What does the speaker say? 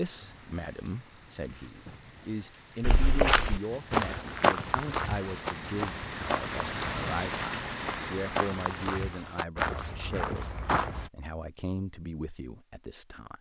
"This, madam," said he, "is in obedience to your command, the account I was to give of at my arrival, wherefore my beard and eyebrows are shaved, and how I came to be with you at this time."